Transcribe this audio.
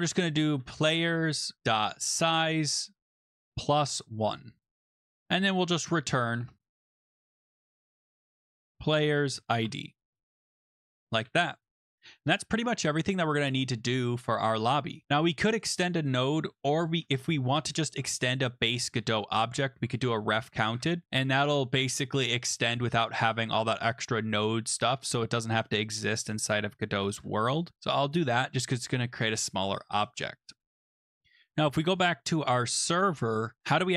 We're just going to do players.size +1. And then we'll just return players ID like that. And that's pretty much everything that we're going to need to do for our lobby. Now we could extend a node, or if we want to just extend a base Godot object, we could do a ref counted, and that'll basically extend without having all that extra node stuff. So it doesn't have to exist inside of Godot's world. So I'll do that just because it's going to create a smaller object. Now, if we go back to our server, how do we